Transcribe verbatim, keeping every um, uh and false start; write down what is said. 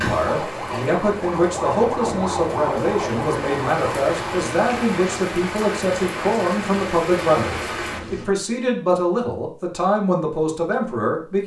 The epoch in which the hopelessness of renovation was made manifest was that in which the people accepted corn from the public remnant. It preceded but a little the time when the post of emperor became